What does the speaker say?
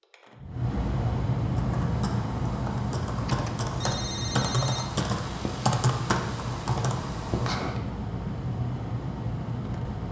(no speech)